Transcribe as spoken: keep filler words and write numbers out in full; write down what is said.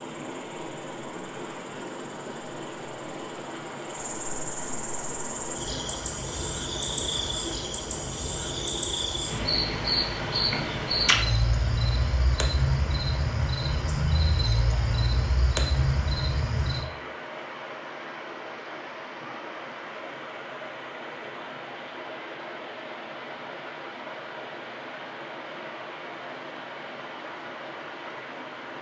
(no speech)